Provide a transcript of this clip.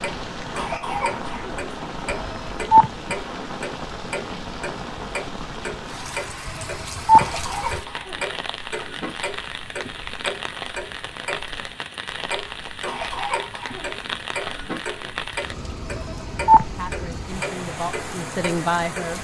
Sitting by her.